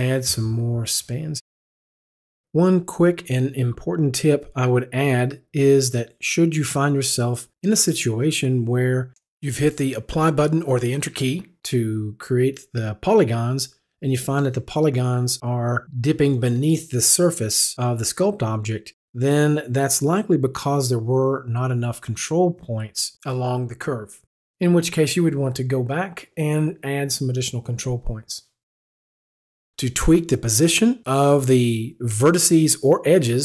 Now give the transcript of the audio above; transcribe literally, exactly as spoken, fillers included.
add some more spans. One quick and important tip I would add is that should you find yourself in a situation where you've hit the apply button or the enter key to create the polygons, and you find that the polygons are dipping beneath the surface of the sculpt object, then that's likely because there were not enough control points along the curve, in which case you would want to go back and add some additional control points. To tweak the position of the vertices or edges